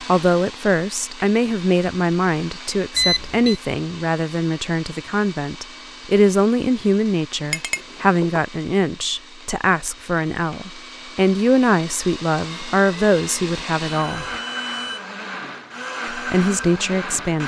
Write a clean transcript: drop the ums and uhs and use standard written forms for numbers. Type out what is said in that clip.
Although at first I may have made up my mind to accept anything rather than return to the convent, it is only in human nature, having got an inch, to ask for an ell. And you and I, sweet love, are of those who would have it all. And his nature expanded.